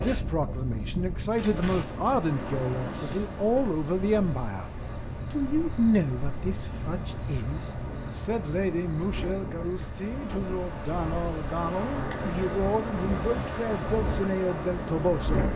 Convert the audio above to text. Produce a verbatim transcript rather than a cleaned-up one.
This proclamation excited the most ardent curiosity all over the empire. "Do you know what this fudge is?" said Lady Mouchel Garusti to Lord Donald O'Donnell, as he roared and invoked Fair Dulcinea del Toboso.